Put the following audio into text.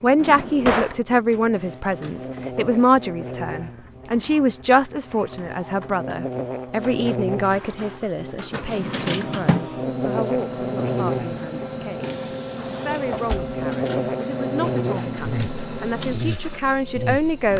When Jackie had looked at every one of his presents, it was Marjorie's turn, and she was just as fortunate as her brother. Every evening Guy could hear Phyllis as she paced to and fro, for her walk was not far from Harriet's cave. Very wrong of Karen, but it was not at all becoming, and that in future Karen should only go